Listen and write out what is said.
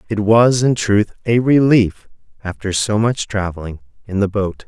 It was, in truth, a relief, after so much traveling in the boat.